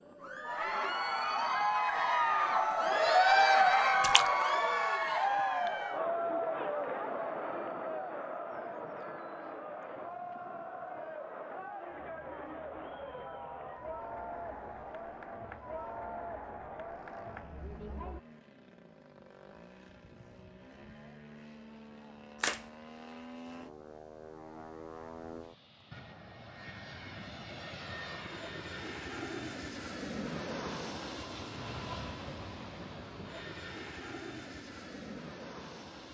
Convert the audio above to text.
(no speech)